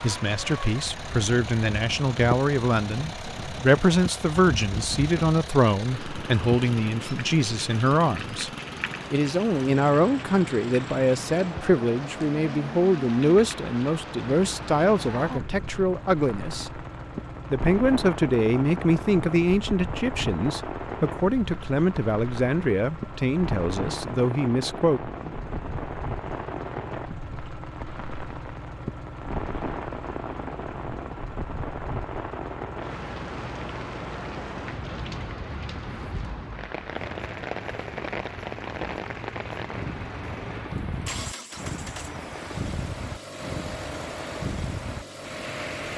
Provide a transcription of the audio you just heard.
His masterpiece, preserved in the National Gallery of London, represents the Virgin seated on a throne and holding the infant Jesus in her arms. It is only in our own country that by a sad privilege we may behold the newest and most diverse styles of architectural ugliness. The penguins of today make me think of the ancient Egyptians. According to Clement of Alexandria, Taine tells us, though he misquotes,